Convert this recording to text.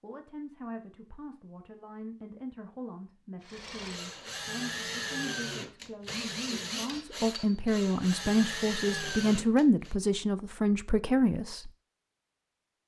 All attempts, however, to pass the waterline and enter Holland met with failure. The advance of Imperial and Spanish forces began to render the position of the French precarious.